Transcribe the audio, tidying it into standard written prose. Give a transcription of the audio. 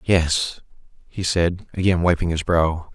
"Yes," he said, again wiping his brow.